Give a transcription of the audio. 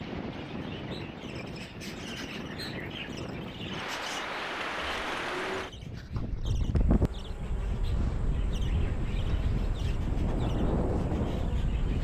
(no speech)